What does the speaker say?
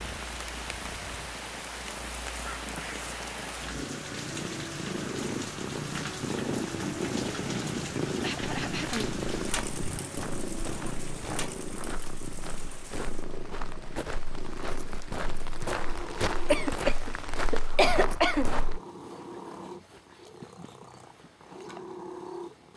(no speech)